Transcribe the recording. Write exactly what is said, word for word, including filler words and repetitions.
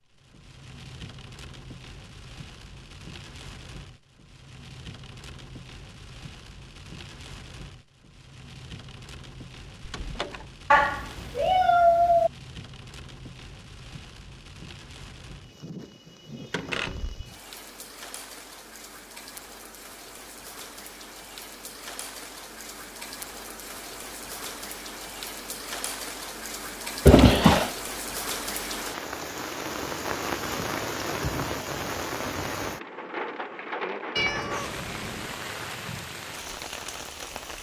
(no speech)